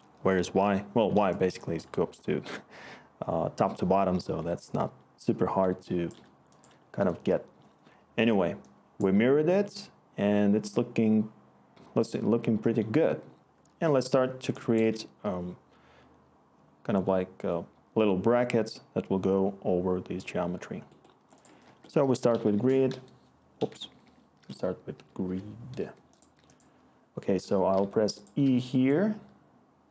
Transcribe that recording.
Whereas Y, well, Y basically scopes to top to bottom, so that's not super hard to kind of get. Anyway, we mirrored it, and it's looking pretty good. And let's start to create kind of like little brackets that will go over this geometry. So we start with grid. Oops, we start with grid. Okay, so I'll press E here